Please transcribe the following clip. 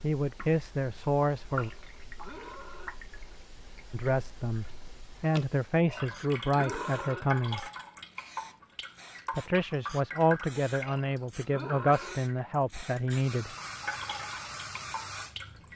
He would kiss their sores and rest them, and their faces grew bright at her coming. Patricius was altogether unable to give Augustine the help that he needed.